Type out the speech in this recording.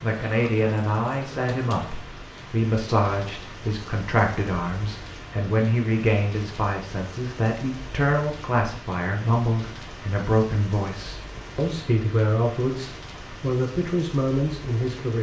The Canadian and I sat him up. We massaged his contracted arms, and when he regained his five senses that eternal classifier mumbled in a broken voice: "He declared afterwards, one of the bitterest moments in his career."